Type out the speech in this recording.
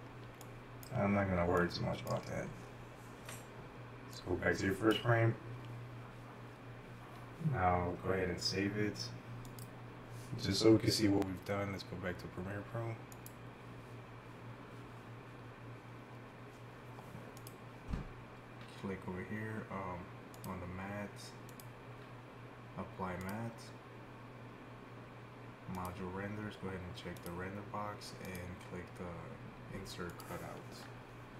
I'm not going to worry too much about that. Let's go back to your first frame. Now go ahead and save it. Just so we can see what we've done, let's go back to Premiere Pro. Click over here on the matte, apply matte, module renders, go ahead and check the render box and click the insert cutout.